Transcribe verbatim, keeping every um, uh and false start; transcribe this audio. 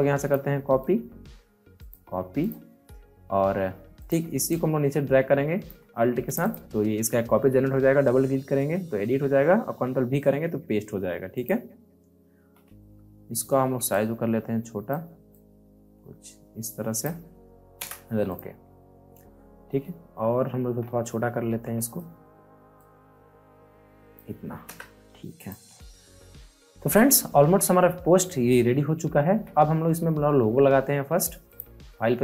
यहाँ से करते हैं कॉपी कॉपी और ठीक इसी को हम लोग नीचे ड्रैग करेंगे अल्ट के साथ, तो ये इसका एक कॉपी जनरेट हो जाएगा। डबल क्लिक करेंगे तो एडिट हो जाएगा और कंट्रोल भी करेंगे तो पेस्ट हो जाएगा। ठीक है, इसको हम लोग साइज कर लेते हैं छोटा कुछ इस तरह से, देन ओके। ठीक है, और हम लोग थोड़ा छोटा कर लेते हैं इसको इतना। ठीक है, तो फ्रेंड्स ऑलमोस्ट हमारा पोस्ट ये रेडी हो चुका है। अब हम लोग इसमें लोगो लगाते हैं। फर्स्ट फाइल पे